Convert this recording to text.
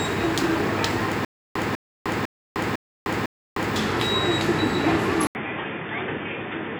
(no speech)